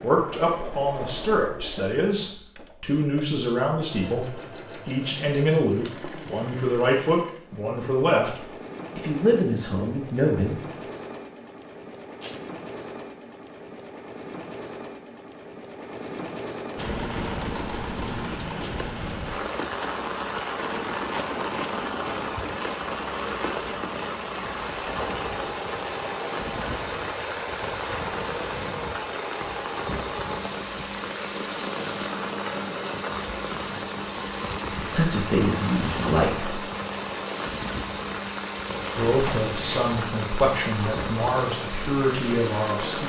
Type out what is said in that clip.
worked up on the stirrups, that is. 2 nooses around the steeple, each ending in a loop, one for the right foot, one for the left. If you live in his home, you'd know him. Such a thing is used light. Growth of some complexion that mars the purity of our sea